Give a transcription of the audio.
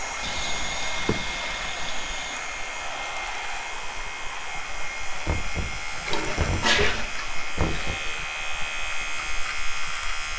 (no speech)